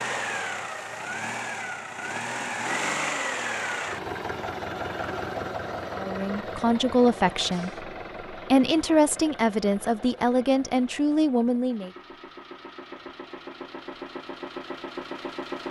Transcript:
Conjugal affection, an interesting evidence of the elegant and truly womanly nature.